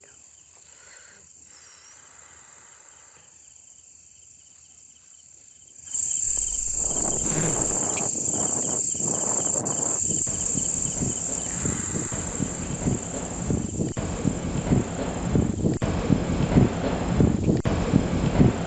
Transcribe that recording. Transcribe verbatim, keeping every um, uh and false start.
(no speech)